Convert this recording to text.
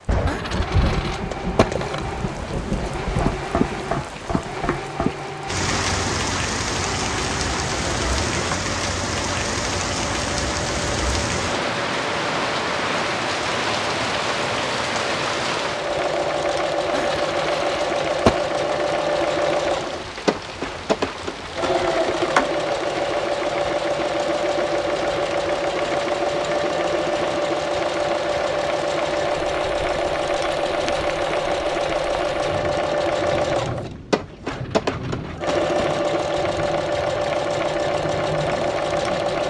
(no speech)